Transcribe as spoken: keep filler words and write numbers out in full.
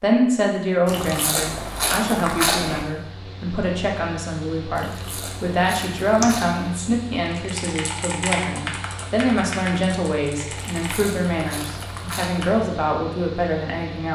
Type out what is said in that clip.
Then said the dear old grandmother, I shall help you to remember, and put a check on this unruly part. With that she drew out my tongue and snipped the ends with her scissors till the blood ran. Then they must learn gentle ways, and improve their manners. Having girls about will do it better than anything else.